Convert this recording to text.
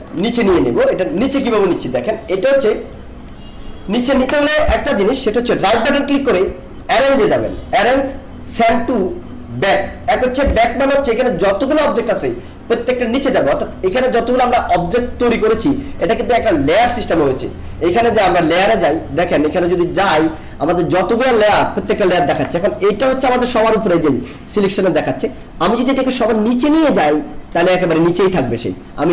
নিচে নিয়ে নেব। এটা নিচে কিভাবে নিচ্ছি দেখেন, এটা হচ্ছে নিচে নিতে হলে একটা জিনিস, সেটা হচ্ছে রাইট বাটন ক্লিক করে অ্যারেঞ্জে যাবেন, অ্যারেঞ্জ সেন্ড টু ব্যাক। এক হচ্ছে ব্যাক মানে হচ্ছে এখানে যতগুলো অবজেক্ট আছে প্রত্যেকটা নিচে যাবে, অর্থাৎ এখানে যতগুলো আমরা অবজেক্ট তৈরি করেছি এটা কিন্তু একটা লেয়ার সিস্টেম হয়েছে। এখানে যে আমরা লেয়ারে যাই, দেখেন এখানে যদি যাই আমাদের যতগুলো লেয়ার প্রত্যেকটা লেয়ার দেখাচ্ছে। এখন এইটা হচ্ছে আমাদের সবার উপরে যে সিলেকশনে দেখাচ্ছে, আমি যদি এটাকে সবার নিচে নিয়ে যাই তাহলে একেবারে নিচেই থাকবে সেই। আমি